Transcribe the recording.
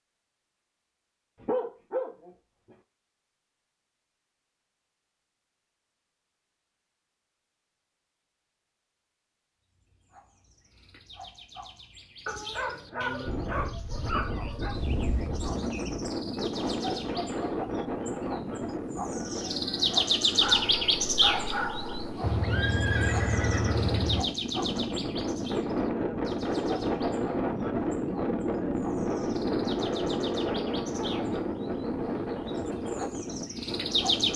(no speech)